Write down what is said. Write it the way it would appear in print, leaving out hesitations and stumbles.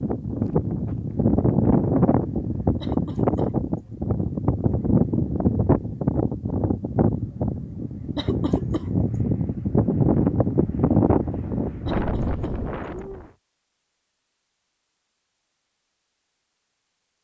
(no speech)